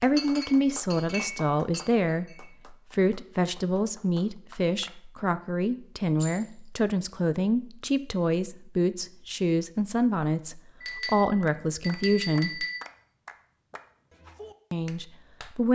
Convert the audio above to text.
Everything that can be sold at a stall is there: fruit, vegetables, meat, fish, crockery, tinware, children's clothing, cheap toys, boots, shoes, and sunbonnets, all in reckless confusion. But